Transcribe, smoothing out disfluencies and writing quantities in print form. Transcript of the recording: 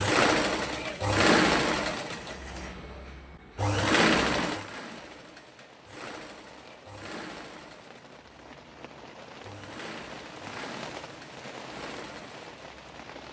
(no speech)